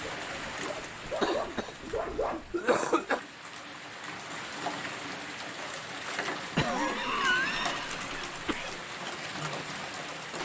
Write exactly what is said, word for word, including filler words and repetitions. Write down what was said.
(no speech)